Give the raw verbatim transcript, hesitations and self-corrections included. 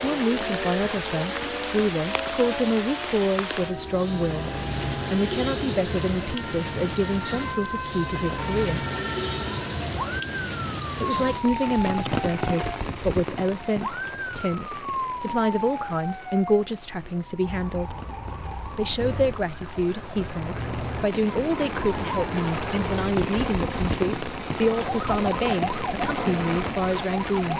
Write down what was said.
One recent biographer, Brewer, called him a weak boy with a strong will, and we cannot do better than repeat this as giving some sort of key to his career. It was like moving a mammoth circus, but with elephants, tents, supplies of all kinds, and gorgeous trappings to be handled. They showed their gratitude, he says, by doing all they could to help me, and when I was leaving the country, the old Tufana Bey accompanied me as far as Rangoon.